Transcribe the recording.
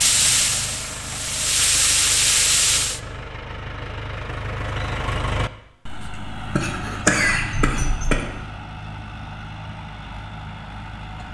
(no speech)